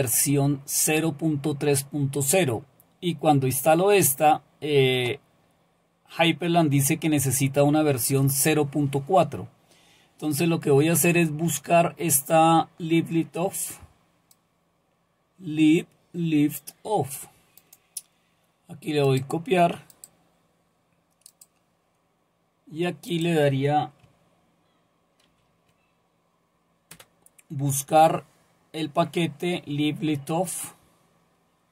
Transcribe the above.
versión 0.3.0 y cuando instalo esta, Hyperland dice que necesita una versión 0.4. Entonces lo que voy a hacer es buscar esta liftoff. Aquí le doy copiar y aquí le daría buscar el paquete liftoff